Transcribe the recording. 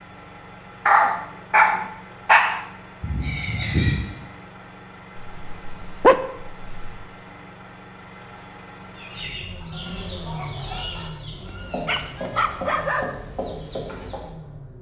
(no speech)